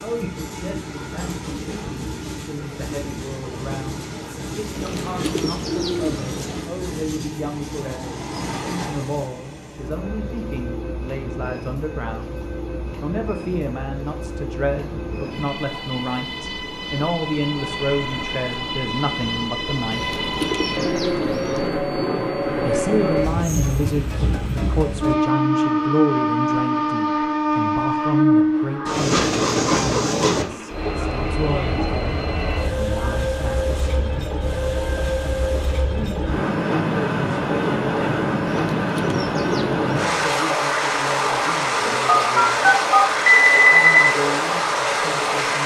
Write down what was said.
Oh, you just said the heavy world around. This young heart is not full of it. Oh, they will be young forever. And of all, his only thinking lays lies underground. Oh, never fear, man, not to dread, look not left nor right. In all the endless road you tread, there's nothing but the night. A silver line and lizard keep the courts where giants should glory and drank deep. And Botham, the great stands roaring and lies past the street.